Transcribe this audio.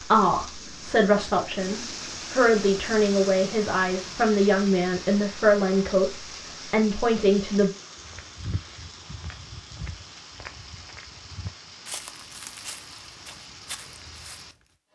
"Ah," said Rostopchín, hurriedly turning away his eyes from the young man in the fur-lined coat and pointing to the